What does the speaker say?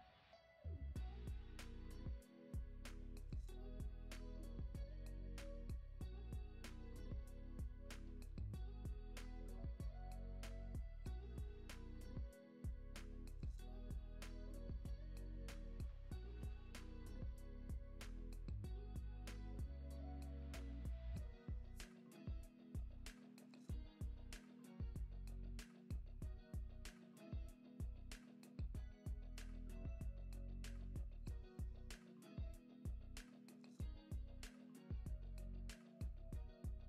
(no speech)